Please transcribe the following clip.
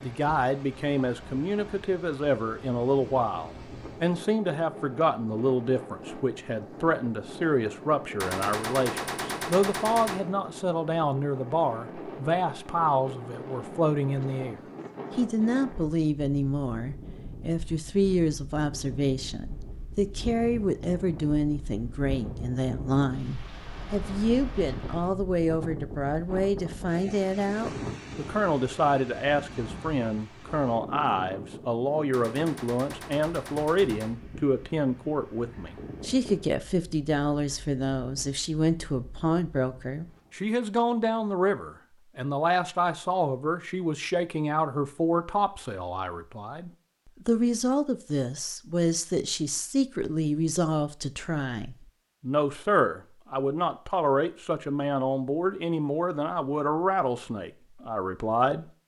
The guide became as communicative as ever in a little while, and seemed to have forgotten the little difference which had threatened a serious rupture in our relations. Though the fog had not settled down near the bar, vast piles of it were floating in the air. He did not believe anymore, after 3 years of observation, that Carrie would ever do anything great in that line. Have you been all the way over to Broadway to find that out? The Colonel decided to ask his friend, Colonel Ives, a lawyer of influence and a Floridian, to attend court with me. She could get $50 for those if she went to a pawnbroker. She has gone down the river, and the last I saw of her, she was shaking out her fore topsail, I replied. The result of this was that she secretly resolved to try. No, sir. I would not tolerate such a man on board any more than I would a rattlesnake, I replied.